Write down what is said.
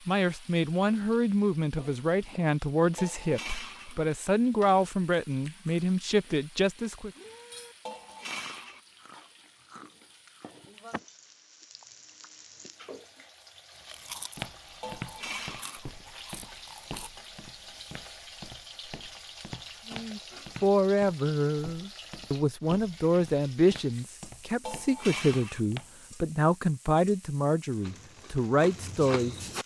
Myers made one hurried movement of his right hand towards his hip, but a sudden growl from Breton made him shift it just as quickly. Forever. It was one of Dora's ambitions, kept secret hitherto, but now confided to Marjorie, to write stories